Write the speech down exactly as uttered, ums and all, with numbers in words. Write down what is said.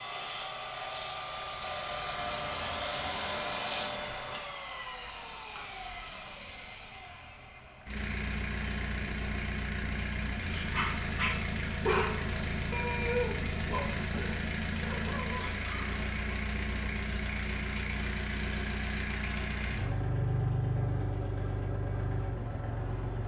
(no speech)